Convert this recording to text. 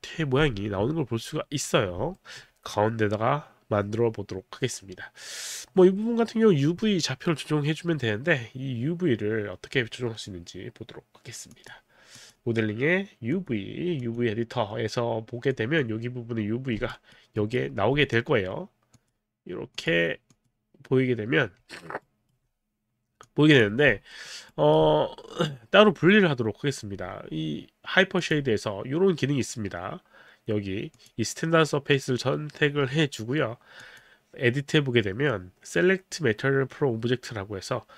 태 모양이 나오는 걸 볼 수가 있어요. 가운데다가 만들어 보도록 하겠습니다. 뭐 이 부분 같은 경우 UV 좌표를 조정해 주면 되는데 이 UV를 어떻게 조정할 수 있는지 보도록 하겠습니다. 모델링의 UV 에디터에서 보게 되면 여기 부분의 UV가 여기에 나오게 될 거예요. 이렇게 보이게 되는데 따로 분리를 하도록 하겠습니다. 이 하이퍼 쉐이드에서 이런 기능이 있습니다. 여기 이 스탠다드 서페이스를 선택을 해 주고요. 에디트 해 보게 되면 셀렉트 메터리얼 프롬 오브젝트라고 해서